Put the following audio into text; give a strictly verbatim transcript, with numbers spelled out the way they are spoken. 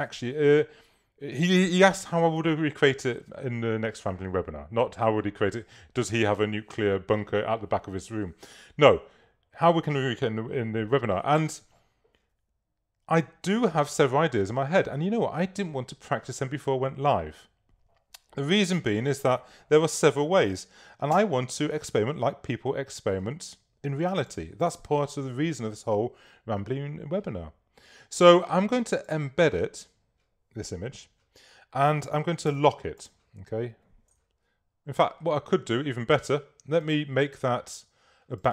Actually, uh, he, he asked how would we create it in the next Family webinar, not how would he create it. Does he have a nuclear bunker at the back of his room? No, how we can create it in the, in the webinar. And I do have several ideas in my head. And you know what? I didn't want to practice them before I went live. The reason being is that there are several ways. And I want to experiment like people experiment in reality. That's part of the reason of this whole rambling webinar. So I'm going to embed it, this image, and I'm going to lock it, okay? In fact, what I could do even better, let me make that a back